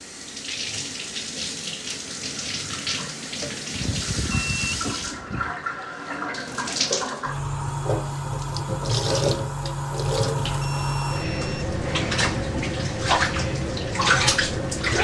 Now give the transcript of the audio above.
(no speech)